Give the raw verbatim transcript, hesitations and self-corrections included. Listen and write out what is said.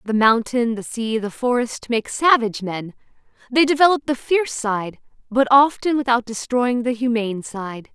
The mountain, the sea, the forest make savage men. They develop the fierce side, but often without destroying the humane side.